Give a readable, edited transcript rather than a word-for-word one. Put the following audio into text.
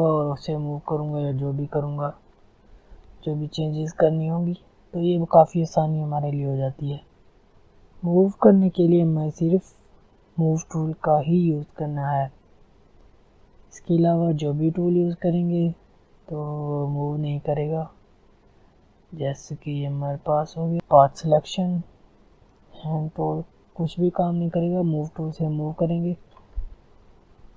और उसे मूव करूँगा या जो भी करूँगा, जो भी चेंजेस करनी होंगी, तो ये काफ़ी आसानी हमारे लिए हो जाती है। मूव करने के लिए हमें सिर्फ मूव टूल का ही यूज़ करना है। इसके अलावा जो भी टूल यूज़ करेंगे तो मूव नहीं करेगा। जैसे कि ये हमारे पास हो गया पाथ सिलेक्शन, हैंड टूल, कुछ भी काम नहीं करेगा। मूव टूल से मूव करेंगे